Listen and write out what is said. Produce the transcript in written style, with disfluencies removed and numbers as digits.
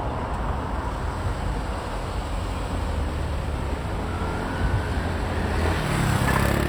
(no speech)